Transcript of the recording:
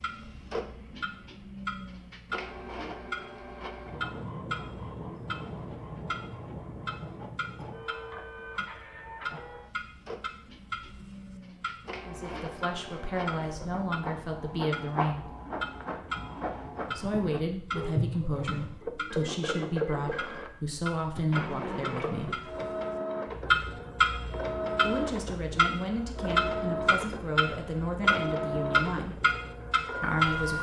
As if the flesh were paralyzed, no longer felt the beat of the rain. So I waited, with heavy composure, till she should be brought, who so often had walked there with me. The Winchester Regiment went into camp in a pleasant grove at the northern end of the Union line. Our army was